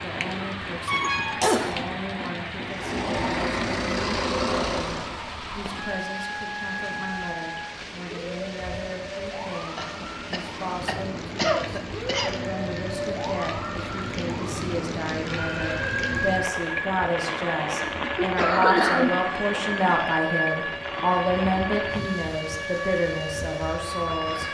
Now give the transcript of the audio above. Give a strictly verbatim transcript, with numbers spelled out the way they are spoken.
Whose presence could comfort my mother, more than any other repay, whose falsehood accused, but when the risk of death is repaid to see his dying mother. Bessie, God is just, and our lives are well portioned out by him, although none but he knows the bitterness of our souls.